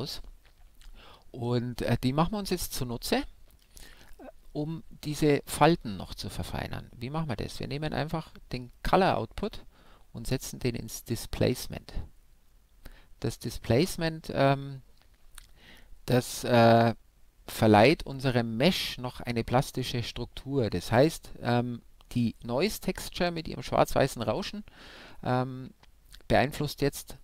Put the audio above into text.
Und die machen wir uns jetzt zunutze, um diese Falten noch zu verfeinern. Wie machen wir das? Wir nehmen einfach den Color Output und setzen den ins Displacement. Das Displacement, das verleiht unserem Mesh noch eine plastische Struktur. Das heißt, die Noise Texture mit ihrem schwarz-weißen Rauschen beeinflusst jetzt